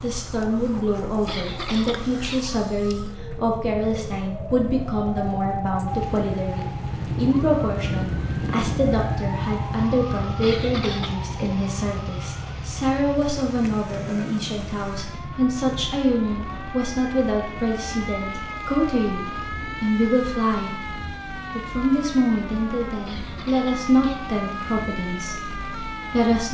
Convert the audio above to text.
The storm would blow over, and the future sovereignty of Kerosene would become the more bound to Polidori, in proportion as the Doctor had undergone greater dangers in his service. Sarah was of a noble and ancient house, and such a union was not without precedent. Go to you, and we will fly. But from this moment until then, let us not tempt Providence. Let us